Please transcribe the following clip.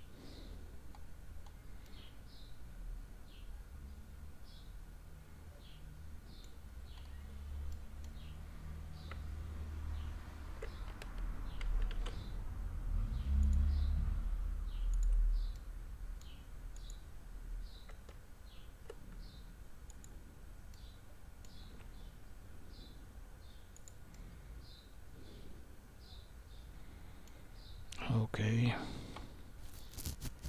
Okay.